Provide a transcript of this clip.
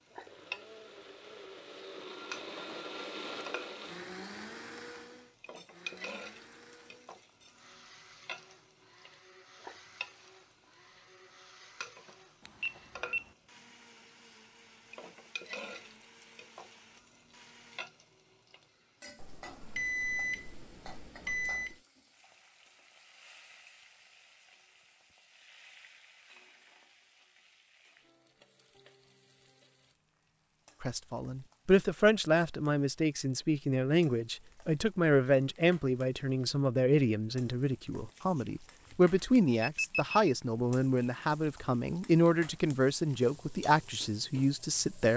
Crestfallen. But if the French laughed at my mistakes in speaking their language, I took my revenge amply by turning some of their idioms into ridicule. Comedy, where between the acts, the highest noblemen were in the habit of coming, in order to converse and joke with the actresses who used to sit there